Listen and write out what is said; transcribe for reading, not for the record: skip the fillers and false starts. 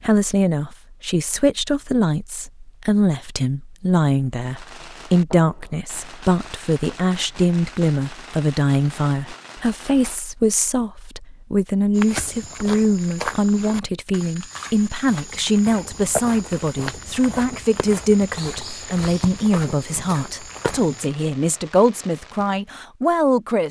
Callously enough, she switched off the lights and left him lying there, in darkness but for the ash-dimmed glimmer of a dying fire. Her face was soft, with an elusive bloom of unwanted feeling. In panic, she knelt beside the body, threw back Victor's dinner coat, and laid an ear above his heart. Startled to hear Mr. Goldsmith cry, "Well, Chris,